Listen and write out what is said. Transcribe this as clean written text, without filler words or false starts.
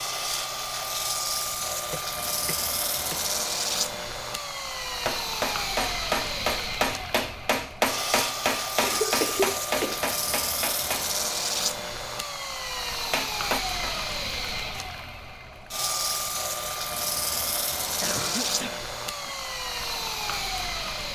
(no speech)